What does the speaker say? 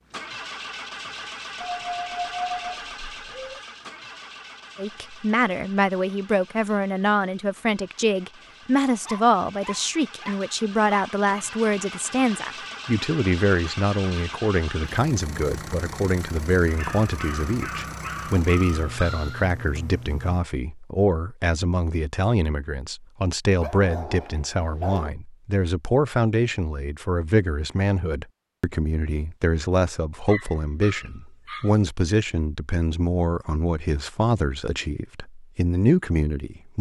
Matter by the way he broke ever and anon into a frantic jig, maddest of all by the shriek in which he brought out the last words of the stanza. Utility varies not only according to the kinds of good, but according to the varying quantities of each. When babies are fed on crackers dipped in coffee, or, as among the Italian immigrants, on stale bread dipped in sour wine, there is a poor foundation laid for a vigorous manhood. In the community, there is less of hopeful ambition. One's position depends more on what his fathers achieved. In the new community,